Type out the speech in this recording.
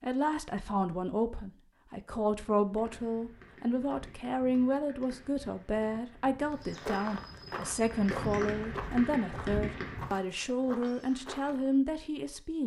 At last I found one open. I called for a bottle, and without caring whether it was good or bad, I gulped it down. A second followed, and then a third, by the shoulder, and tell him that he is being